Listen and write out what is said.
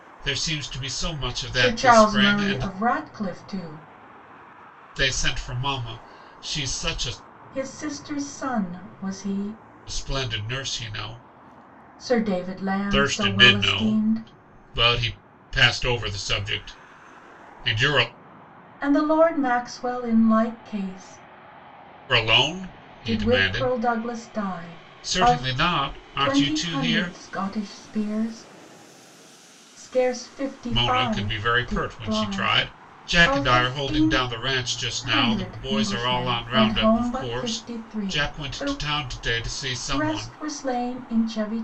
There seems to be so much of that this spring. Sir Charles Murray of Ratcliffe, too. They sent for Mama. She's such a... His sister's son, was he? A splendid nurse, you know. Sir David Lamb, Thurston so well esteemed. Know, but he passed over the subject. And you're And the Lord Maxwell in like case. You're alone? He demanded. Did Whitfield Douglas die? Certainly not. Aren't you two here? Scottish spears. Scarce 55. Mona could be very pert when she tried. Jack and I are holding down the ranch just now. The boys are all on roundup, of course. Jack went into town today to see someone. The rest were slain in Chevy